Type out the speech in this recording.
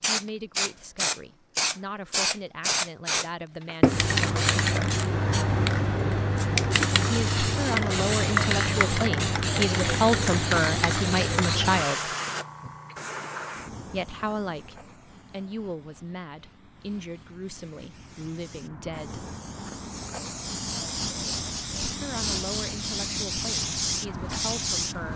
You've made a great discovery. Not a fortunate accident like that of the man. He is her on a lower intellectual plane. He is withheld from her as he might from a child. Yet how alike. And Ewell was mad, injured gruesomely, living dead. Her on a lower intellectual plane. He is withheld from her